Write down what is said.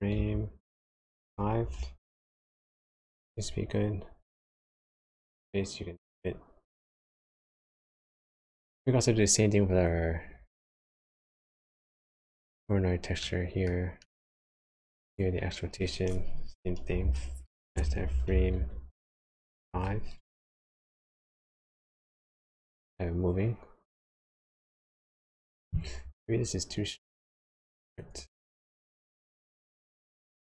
frame 5 seems to be good. Space you can fit. We can also do the same thing with our humanoid texture here. Here the X rotation, same thing. As that frame 5. Moving. Maybe this is too short.